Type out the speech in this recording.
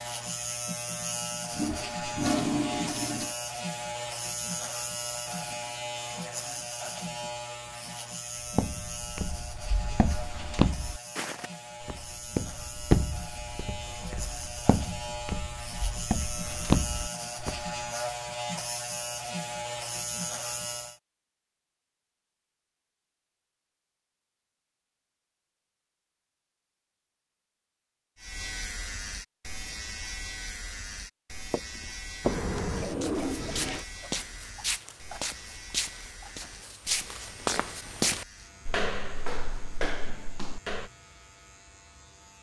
(no speech)